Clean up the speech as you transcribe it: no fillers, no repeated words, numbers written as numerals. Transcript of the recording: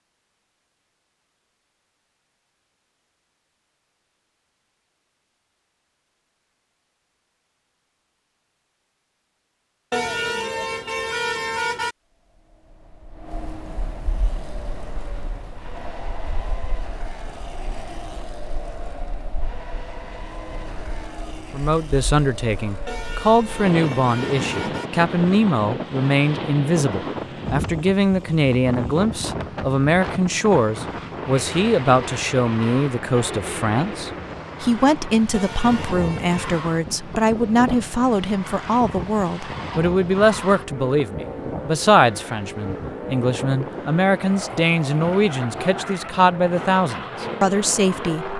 Promote this undertaking called for a new bond issue. Captain Nemo remained invisible. After giving the Canadian a glimpse of American shores, was he about to show me the coast of France? He went into the pump room afterwards, but I would not have followed him for all the world. But it would be less work to believe me. Besides, Frenchmen, Englishmen, Americans, Danes, and Norwegians catch these cod by the thousands. Brother's safety